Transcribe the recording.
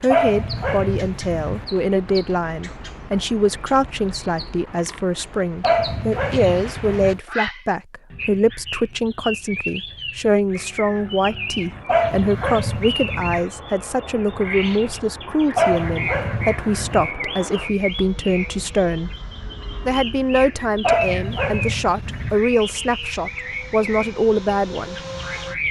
Her head, body and tail were in a dead line, and she was crouching slightly as for a spring. Her ears were laid flat back, her lips twitching constantly, showing the strong white teeth, and her cross wicked eyes had such a look of remorseless cruelty in them that we stopped as if we had been turned to stone. There had been no time to aim, and the shot, a real snapshot, was not at all a bad one.